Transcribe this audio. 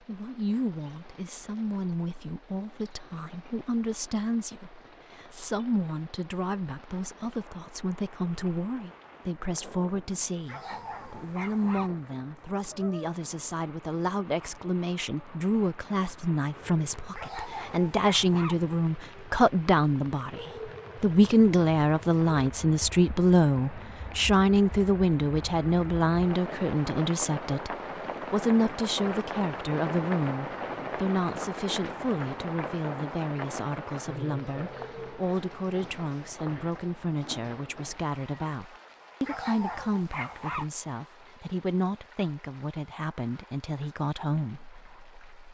What you want is someone with you all the time who understands you. Someone to drive back those other thoughts when they come to worry. They pressed forward to see. One among them, thrusting the others aside with a loud exclamation, drew a clasp knife from his pocket and, dashing into the room, cut down the body. The weakened glare of the lights in the street below, shining through the window which had no blind or curtain to intersect it, was enough to show the character of the room, though not sufficient fully to reveal the various articles of lumber, old corded trunks, and broken furniture which were scattered about. He made a kind of compact with himself that he would not think of what had happened until he got home.